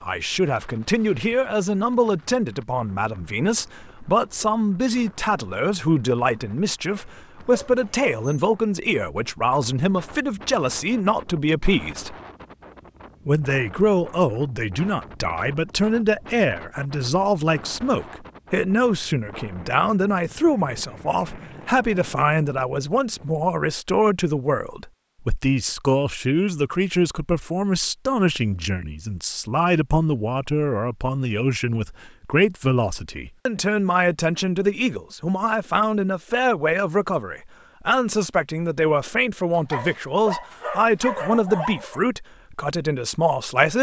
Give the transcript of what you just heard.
I should have continued here as an humble attendant upon Madam Venus, but some busy tattlers, who delight in mischief, whispered a tale in Vulcan's ear, which roused in him a fit of jealousy not to be appeased. When they grow old, they do not die, but turn into air, and dissolve like smoke. It no sooner came down than I threw myself off, happy to find that I was once more restored to the world. With these skull shoes the creatures could perform astonishing journeys, and slide upon the water or upon the ocean with great velocity. And turned my attention to the eagles, whom I found in a fair way of recovery, and suspecting that they were faint for want of victuals, I took one of the beef fruit, cut it into small slices,